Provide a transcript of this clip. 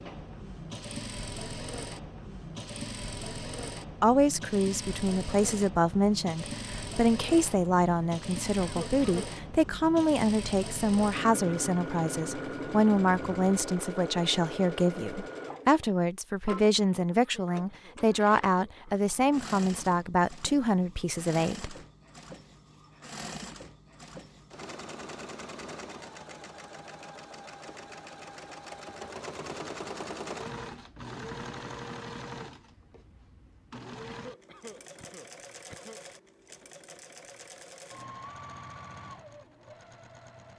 Always cruise between the places above mentioned, but in case they light on no considerable booty, they commonly undertake some more hazardous enterprises, one remarkable instance of which I shall here give you. Afterwards, for provisions and victualling, they draw out of the same common stock about 200 pieces of 8.